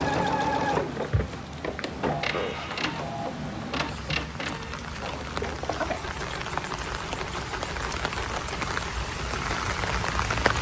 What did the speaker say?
(no speech)